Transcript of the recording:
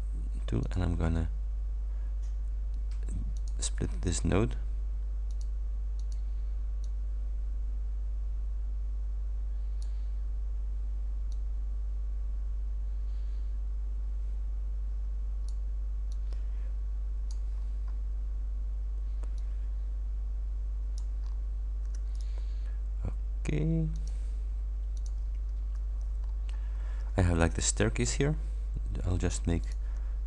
2, and I'm gonna split this node. Okay, I have like the staircase here. I'll just make